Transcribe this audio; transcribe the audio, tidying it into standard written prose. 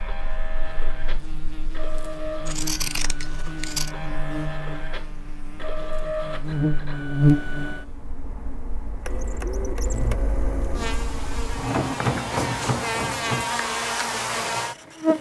(no speech)